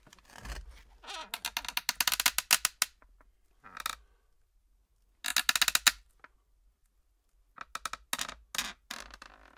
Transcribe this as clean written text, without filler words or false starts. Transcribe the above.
(no speech)